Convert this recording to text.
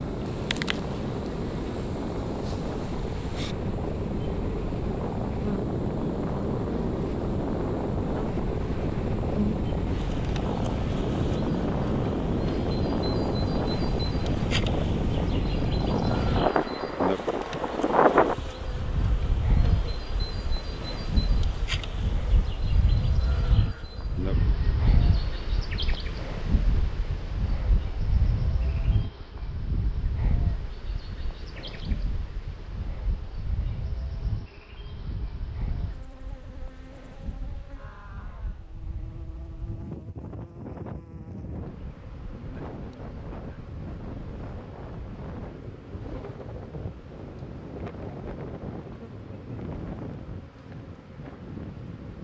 D'accord. D'accord.